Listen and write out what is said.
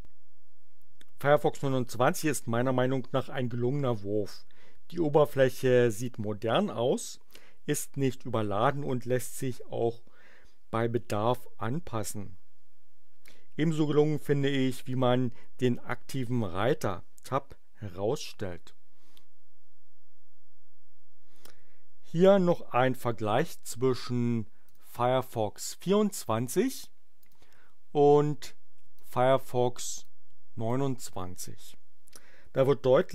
Firefox 29 ist meiner Meinung nach ein gelungener Wurf. Die Oberfläche sieht modern aus, ist nicht überladen und lässt sich auch bei Bedarf anpassen. Ebenso gelungen finde ich, wie man den aktiven Reiter Tab herausstellt. Hier noch ein Vergleich zwischen Firefox 24 und Firefox 29. Da wird deutlich,